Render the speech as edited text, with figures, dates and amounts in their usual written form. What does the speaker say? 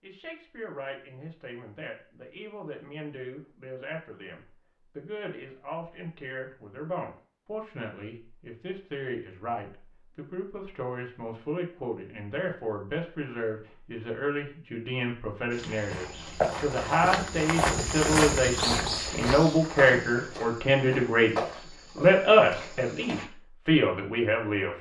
Is Shakespeare right in his statement that the evil that men do lives after them? The good is oft interred with their bones. Fortunately, if this theory is right, the group of stories most fully quoted and therefore best preserved is the early Judean prophetic narratives. To the high stage of civilization, a noble character or tender degrading. Let us, at least, feel that we have lived.